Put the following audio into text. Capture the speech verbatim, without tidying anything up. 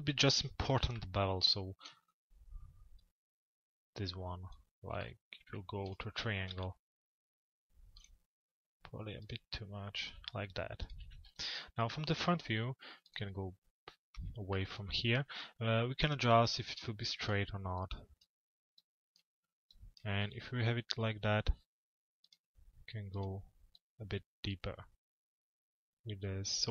be just important battle, so this one, like if you go to a triangle, probably a bit too much, like that. Now from the front view, we can go away from here. Uh, we can adjust if it will be straight or not. And if we have it like that, we can go a bit deeper with this. So